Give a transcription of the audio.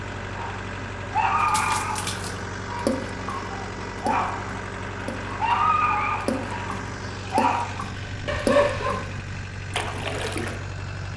(no speech)